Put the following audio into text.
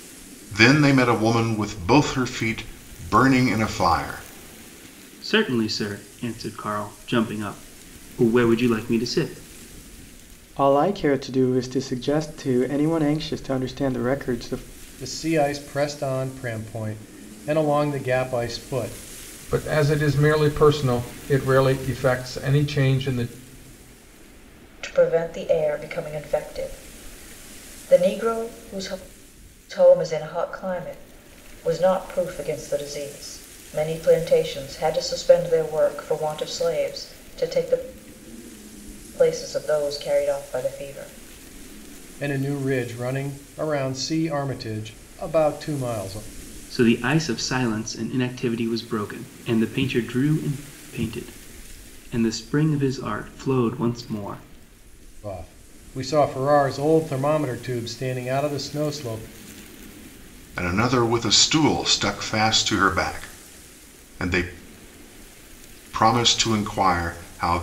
Then they met a woman with both her feet burning in a fire. "Certainly, sir," answered Carl, jumping up. "Where would you like me to sit?" "All I care to do is to suggest to anyone anxious to understand the records the sea ice pressed on Pram Point and along the Gap ice foot. But as it is merely personal, it rarely effects any change in the... To prevent the air becoming infected. The Negro, whose home is in a hot climate, was not proof against the disease. Many plantations had to suspend their work for want of slaves to take the places of those carried off by the fever. And a new ridge running around C. Armitage, about 2 miles. So the ice of silence and inactivity was broken, and the painter drew and painted, and the spring of his art flowed once more. We saw Farrar's old thermometer tube standing out of the snow slope, and another with a stool stuck fast to her back, and they promised to inquire